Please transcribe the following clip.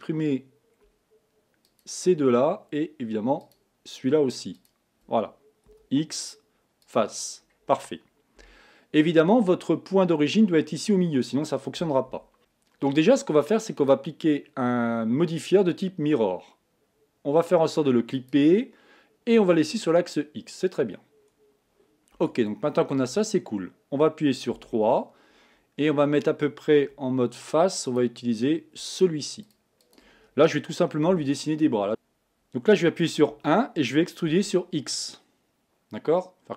supprimer ces deux-là et évidemment celui-là aussi. Voilà. X, face. Parfait. Évidemment, votre point d'origine doit être ici au milieu, sinon ça ne fonctionnera pas. Donc déjà, ce qu'on va faire, c'est qu'on va appliquer un modifier de type mirror. On va faire en sorte de le clipper et on va laisser sur l'axe X. C'est très bien. Ok, donc maintenant qu'on a ça, c'est cool. On va appuyer sur 3 et on va mettre à peu près en mode face, on va utiliser celui-ci. Là, je vais tout simplement lui dessiner des bras. Donc là, je vais appuyer sur 1 et je vais extruder sur X. D'accord? Enfin,